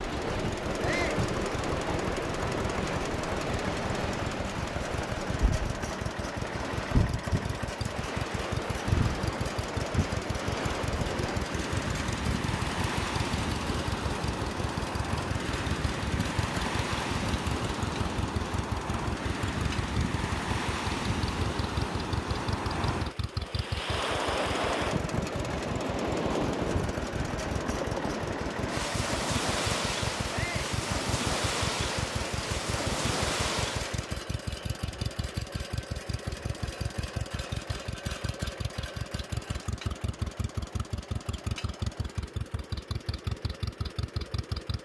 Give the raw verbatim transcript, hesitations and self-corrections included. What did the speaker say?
(no speech)